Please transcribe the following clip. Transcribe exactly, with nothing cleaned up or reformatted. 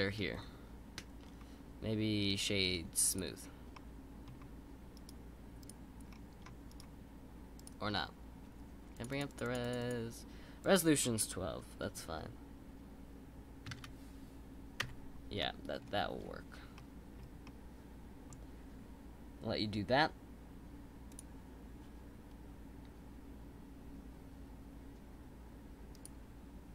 here. Maybe shade smooth. Or not. Can I bring up the res? Resolution's twelve. That's fine. Yeah, that that will work. I'll let you do that.